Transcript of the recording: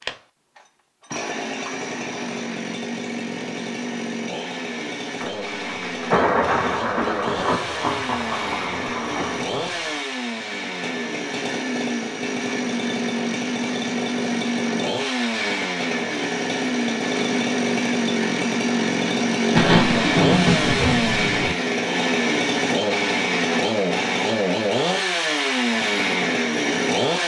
(no speech)